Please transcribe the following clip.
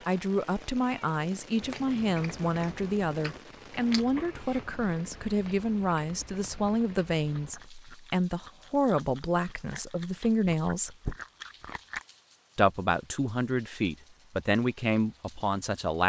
I drew up to my eyes each of my hands one after the other, and wondered what occurrence could have given rise to the swelling of the veins and the horrible blackness of the fingernails. Up about 200 feet, but then we came upon such a